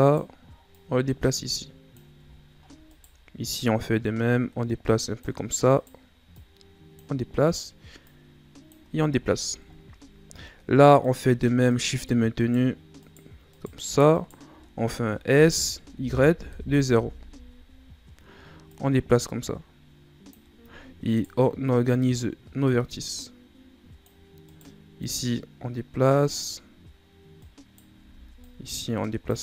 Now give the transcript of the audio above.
On le déplace ici. Ici on fait de même, on déplace un peu comme ça. On déplace. Et on déplace. Là on fait de même, shift maintenu. Comme ça. On fait un S, Y, 2, 0. On déplace comme ça. Et on organise nos vertices. Ici on déplace. Ici on déplace